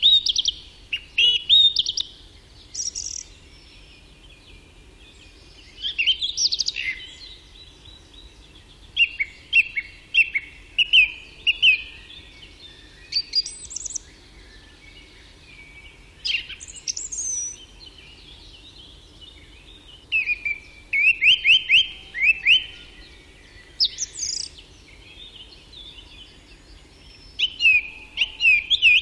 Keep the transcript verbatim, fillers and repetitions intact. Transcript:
(no speech)